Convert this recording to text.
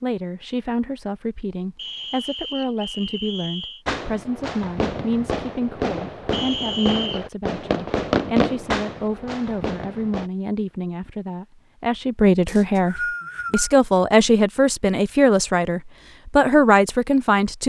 Later, she found herself repeating, as if it were a lesson to be learned, presence of mind means keeping cool and having your wits about you, and she said it over and over every morning and evening after that, as she braided her hair. Skillful as she had first been a fearless rider, but her rides were confined to